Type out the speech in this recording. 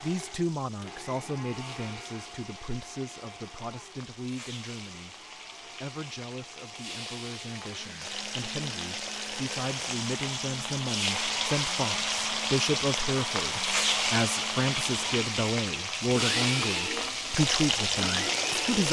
These two monarchs also made advances to the princes of the Protestant League in Germany, ever jealous of the emperor's ambition, and Henry, besides remitting them the money, sent Fox, Bishop of Hereford, as Francis did Belay, Lord of Langley, to treat with them.